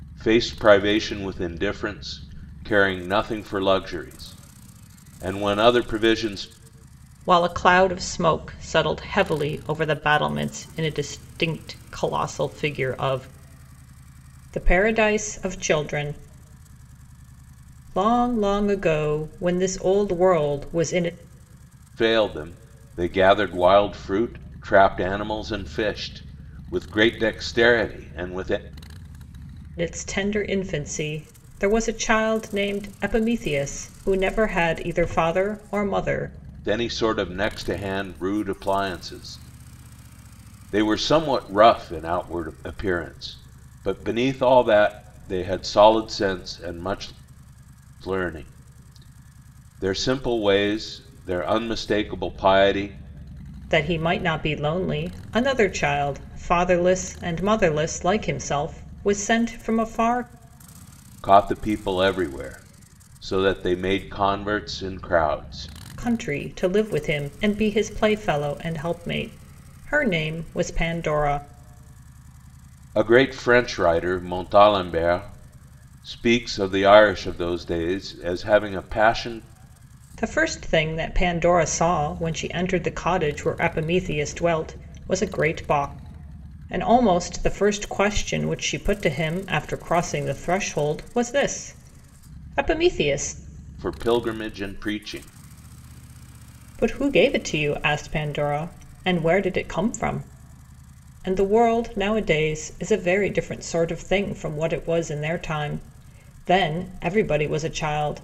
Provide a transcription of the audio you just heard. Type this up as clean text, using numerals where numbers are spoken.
faced privation with indifference, caring nothing for luxuries. And when other provisions... While a cloud of smoke settled heavily over the battlements in a distinct colossal figure of the paradise of children. Long, long ago, when this old world was in it, failed them, they gathered wild fruit, trapped animals, and fished, with great dexterity, and with it. In its tender infancy, there was a child named Epimetheus, who never had either father or mother. Any sort of next-to-hand rude appliances. They were somewhat rough in outward appearance, but beneath all that they had solid sense and much learning. Their simple ways, their unmistakable piety, that he might not be lonely, another child, fatherless and motherless like himself, was sent from afar, caught the people everywhere, so that they made converts in crowds. Country to live with him and be his playfellow and helpmate. Her name was Pandora. A great French writer, Montalembert, speaks of the Irish of those days as having a passion. The first thing that Pandora saw when she entered the cottage where Epimetheus dwelt was a great box, and almost the first question which she put to him after crossing the threshold was this: Epimetheus, for pilgrimage and preaching. But who gave it to you? Asked Pandora, and where did it come from? And the world nowadays is a very different sort of thing from what it was in their time. Then everybody was a child,